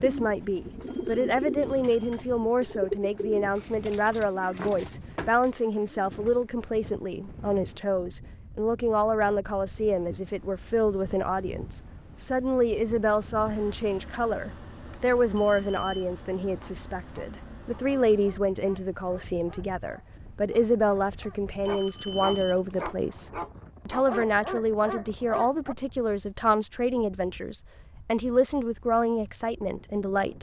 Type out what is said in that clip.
This might be, but it evidently made him feel more so to make the announcement in rather a loud voice, balancing himself a little complacently on his toes, and looking all around the Colosseum as if it were filled with an audience. Suddenly Isabel saw him change color. There was more of an audience than he had suspected. The three ladies went into the Colosseum together, but Isabel left her companions to wander over the place. Tulliver naturally wanted to hear all the particulars of Tom's trading adventures, and he listened with growing excitement and delight.